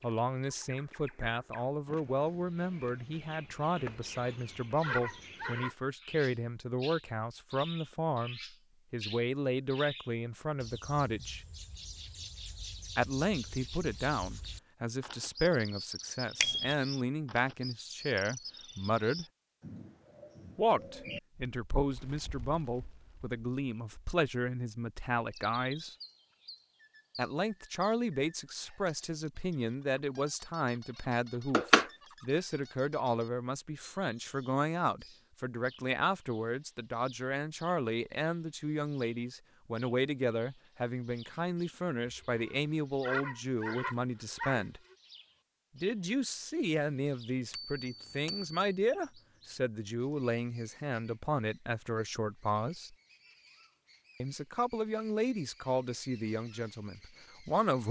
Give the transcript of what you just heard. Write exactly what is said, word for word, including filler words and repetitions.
Along this same footpath Oliver well remembered he had trotted beside Mister Bumble when he first carried him to the workhouse from the farm. His way lay directly in front of the cottage. At length he put it down, as if despairing of success, and, leaning back in his chair, muttered, "What?" interposed Mister Bumble, with a gleam of pleasure in his metallic eyes. At length Charley Bates expressed his opinion that it was time to pad the hoof. This, it occurred to Oliver, must be French for going out, for directly afterwards the Dodger and Charley and the two young ladies went away together, having been kindly furnished by the amiable old Jew with money to spend. "Did you see any of these pretty things, my dear?" said the Jew, laying his hand upon it after a short pause. "A couple of young ladies called to see the young gentleman, one of